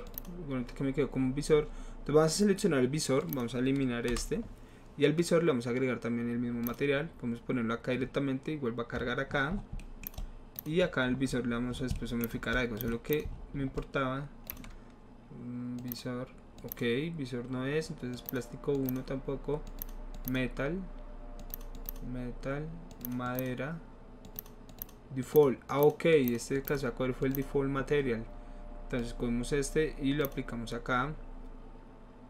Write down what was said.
que me quedo como visor. Entonces vamos a seleccionar el visor, vamos a eliminar este. Y al visor le vamos a agregar también el mismo material. Podemos ponerlo acá directamente, igual va a cargar acá. Y acá en el visor le vamos a después modificar algo, solo que me importaba. Visor, ok, visor no es, entonces plástico 1 tampoco. Metal, madera, default. Ok, este casaco fue el default material. Entonces cogemos este y lo aplicamos acá.